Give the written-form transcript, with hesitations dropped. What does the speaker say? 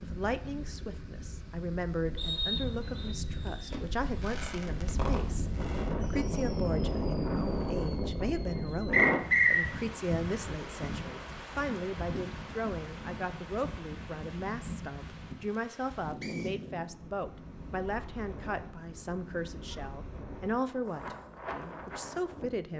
With lightning swiftness I remembered an underlook of mistrust which I had once seen on his face. Lucrezia Borgia, in her own age, may have been heroic, but Lucrezia in this late century. Finally, by dint of throwing, I got the rope loop round a mast stump, drew myself up, and made fast the boat, my left hand cut by some cursed shell, and all for what? Which so fitted him